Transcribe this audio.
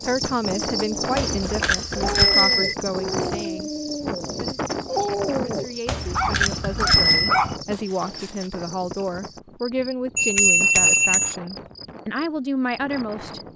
Sir Thomas had been quite indifferent to Mr. Crawford's going or staying, but his explanations for Mr. Yates's having a pleasant journey, as he walked with him to the hall door, were given with genuine satisfaction. "And I will do my uttermost